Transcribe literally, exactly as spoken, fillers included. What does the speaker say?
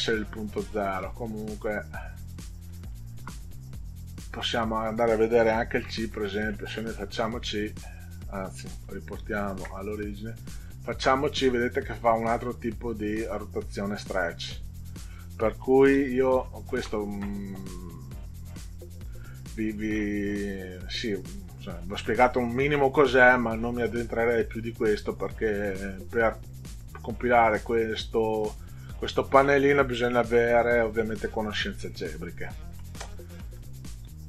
il punto zero. Comunque possiamo andare a vedere anche il C, per esempio. Se noi facciamo C, anzi riportiamo all'origine, facciamo C, vedete che fa un altro tipo di rotazione stretch, per cui io questo mh, vi, vi sì, cioè, vi ho spiegato un minimo cos'è, ma non mi addentrerei più di questo, perché per compilare questo, questo pannellino bisogna avere ovviamente conoscenze algebriche.